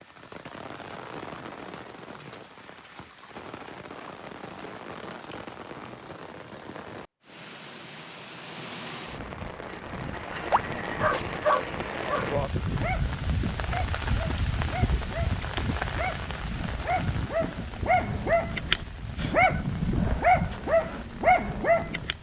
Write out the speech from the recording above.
(no speech)